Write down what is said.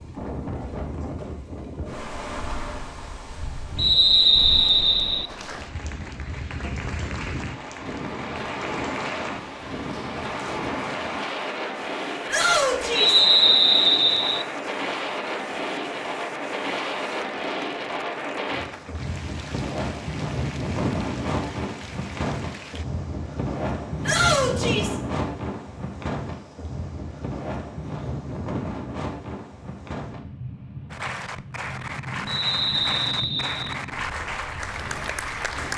(no speech)